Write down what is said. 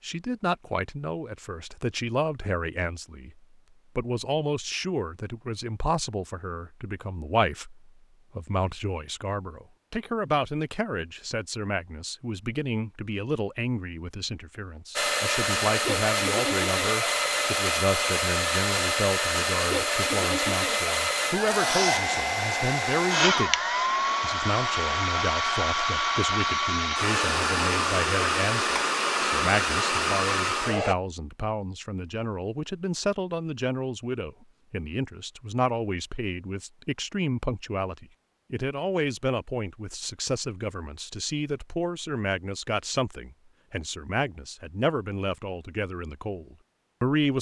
She did not quite know at first that she loved Harry Annesley, but was almost sure that it was impossible for her to become the wife of Mountjoy Scarborough. "Take her about in the carriage," said Sir Magnus, who was beginning to be a little angry with this interference. "I shouldn't like to have the altering of her." It was thus that men generally felt in regard to Florence Mountjoy. "Whoever told you so has been very wicked." Mrs. Mountjoy no doubt thought that this wicked communication had been made by Harry Annesley. Sir Magnus had borrowed £3,000 from the General, which had been settled on the General's widow, and the interest was not always paid with extreme punctuality. It had always been a point with successive governments to see that poor Sir Magnus got something, and Sir Magnus had never been left altogether in the cold. Marie was